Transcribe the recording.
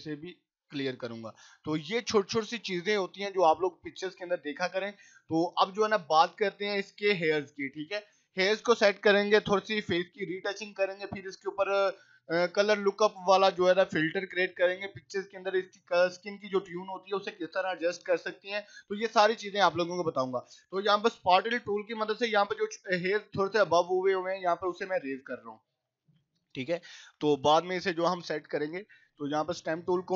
से भी क्लियर करूंगा। तो ये छोटी छोटी सी चीजें होती हैं जो आप लोग पिक्चर्स के अंदर देखा करें। तो अब जो है ना बात करते हैं इसके हेयर्स की, ठीक है। हेयर्स को सेट करेंगे, थोड़ी सी फेस की रीटचिंग करेंगे, फिर इसके ऊपर कलर लुकअप वाला जो है ना फिल्टर क्रिएट करेंगे पिक्चर्स के अंदर। इसकी स्किन की जो ट्यून होती है उसे किस तरह एडजस्ट कर सकती हैं, तो ये सारी चीजें आप लोगों को बताऊंगा। तो यहाँ पर स्पॉटेड टूल की मदद से यहाँ पर जो हेयर थोड़े से अबव हुए हैं यहाँ पर उसे मैं रेज कर रहा हूँ, ठीक है। तो बाद में इसे जो हम सेट करेंगे, तो यहाँ पर स्टेम टूल को